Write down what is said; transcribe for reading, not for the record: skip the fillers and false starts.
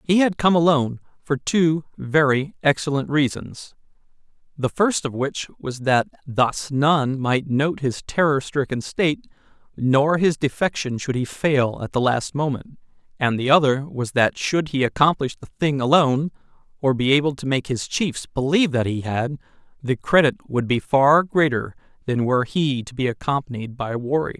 He had come alone for 2 very excellent reasons. The first of which was that thus none might note his terror-stricken state, nor his defection should he fail at the last moment, and the other was that should he accomplish the thing alone, or be able to make his chiefs believe that he had, the credit would be far greater than were he to be accompanied by warriors.